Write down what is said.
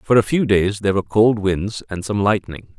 For a few days there were cold winds and some lightning.